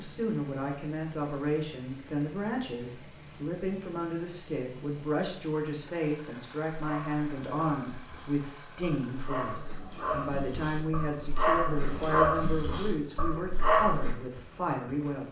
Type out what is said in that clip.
Sooner would I commence operations than the branches, slipping from under the stick, would brush George's face and strike my hands and arms with stinging force, and by the time we had secured the required number of roots, we were covered with fiery welts.